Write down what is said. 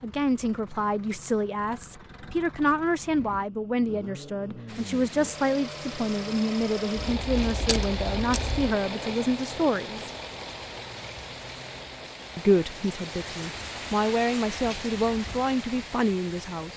Again, Tink replied, "You silly ass." Peter could not understand why, but Wendy understood, and she was just slightly disappointed when he admitted that he came to the nursery window not to see her, but to listen to stories. "Good," he said bitterly. "My wearing myself to the bone trying to be funny in this house.